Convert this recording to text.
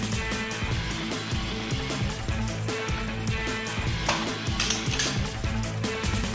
(no speech)